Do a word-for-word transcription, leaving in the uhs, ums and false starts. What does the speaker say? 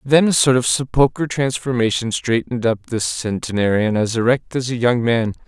Then a sort of sepulchral transformation straightened up this centenarian as erect as a young man.